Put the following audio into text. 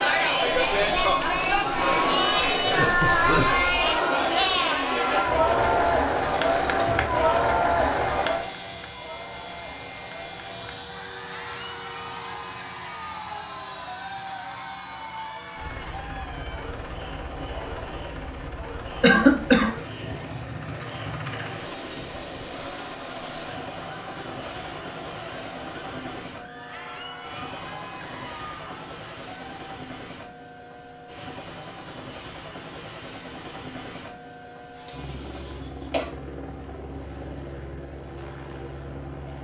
(no speech)